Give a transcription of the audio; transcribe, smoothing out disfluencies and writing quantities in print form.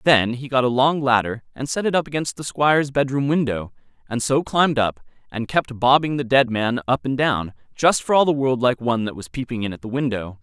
Then he got a long ladder and set it up against the squire's bedroom window, and so climbed up, and kept bobbing the dead man up and down, just for all the world like one that was peeping in at the window.